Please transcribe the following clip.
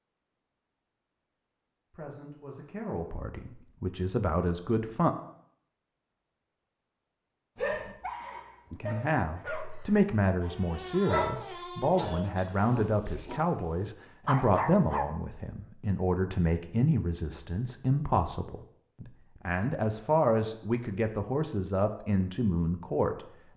Present was a carol party, which is about as good fun can have. To make matters more serious, Baldwin had rounded up his cowboys and brought them along with him in order to make any resistance impossible. And as far as we could get the horses up into Moon Court,